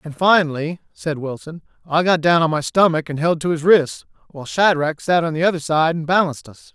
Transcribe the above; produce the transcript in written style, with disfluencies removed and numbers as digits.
And finally, said Wilson, I got down on my stomach and held to his wrists, while Shadrach sat on the other side and balanced us.